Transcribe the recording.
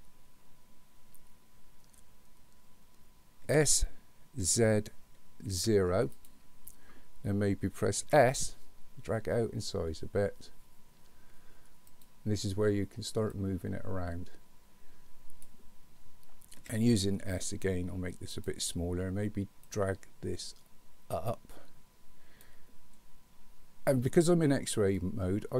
SZ0, then maybe press S, drag it out in size a bit. And this is where you can start moving it around. And using S again, I'll make this a bit smaller and maybe drag this up. And because I'm in X-ray mode, I